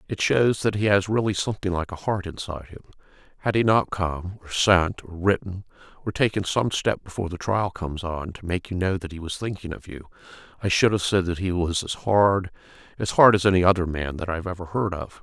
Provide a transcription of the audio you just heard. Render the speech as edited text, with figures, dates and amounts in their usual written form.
It shows that he has really something like a heart inside him. Had he not come, or sent, or written, or taken some step before the trial comes on to make you know that he was thinking of you, I should have said that he was as hard as any other man that I've ever heard of.